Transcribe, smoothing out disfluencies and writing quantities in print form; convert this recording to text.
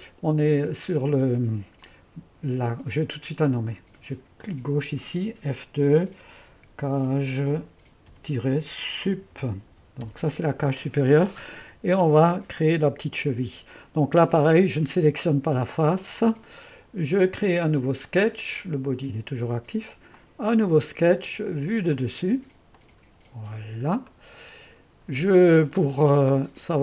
On est sur là, je vais tout de suite la nommer. Je clique gauche ici, F2, cage-sup. Donc ça c'est la cage supérieure. Et on va créer la petite cheville. Donc là pareil, je ne sélectionne pas la face. Je crée un nouveau sketch. Le body il est toujours actif. Un nouveau sketch, vue de dessus. Voilà. Pour savoir